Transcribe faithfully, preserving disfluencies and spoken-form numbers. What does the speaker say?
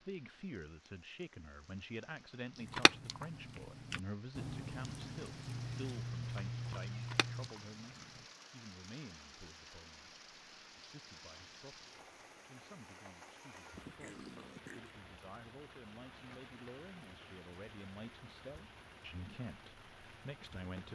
vague fear that had shaken her when she had accidentally touched the French boy in her visit to Camp Still, still from time to time troubled her mind. Even Romain imposed upon her, assisted by his property, in some degree excused his fault. Would it be desirable to enlighten Lady Loring, as she had already enlightened Stella? In Kent. Next I went to